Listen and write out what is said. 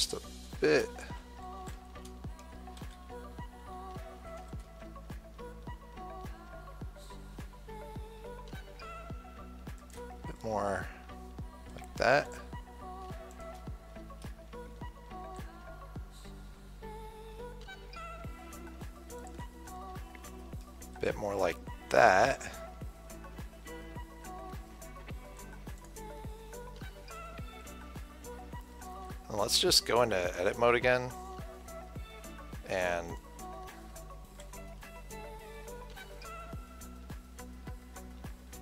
just a bit. More like that. Bit more like that. And let's just go into edit mode again and